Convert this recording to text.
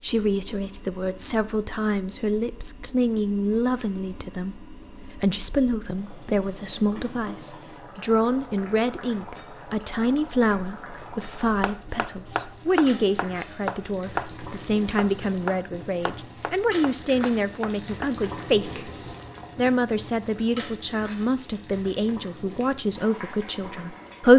She reiterated the words several times, her lips clinging lovingly to them, and just below them there was a small device, drawn in red ink, a tiny flower with 5 petals. "What are you gazing at?" cried the dwarf, at the same time becoming red with rage. "And what are you standing there for, making ugly faces?" Their mother said the beautiful child must have been the angel who watches over good children. Close